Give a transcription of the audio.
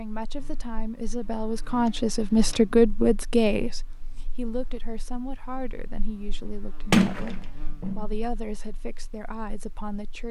During much of the time, Isabel was conscious of Mr. Goodwood's gaze. He looked at her somewhat harder than he usually looked in public, while the others had fixed their eyes upon the church